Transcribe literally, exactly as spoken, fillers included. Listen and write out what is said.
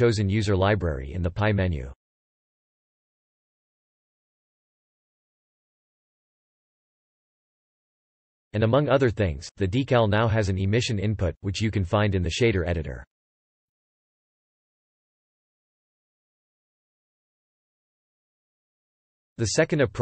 chosen user library in the P Y menu. And among other things, the decal now has an emission input, which you can find in the shader editor. The second approach